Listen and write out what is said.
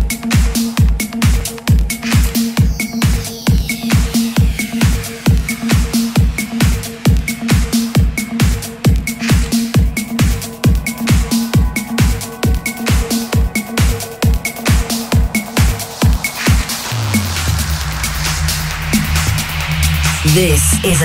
This is